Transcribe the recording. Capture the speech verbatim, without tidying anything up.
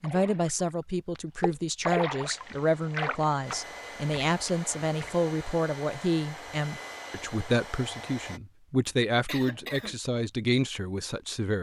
Invited by several people to prove these charges, the Reverend replies, in the absence of any full report of what he and with that persecution, which they afterwards exercised against her with such severity.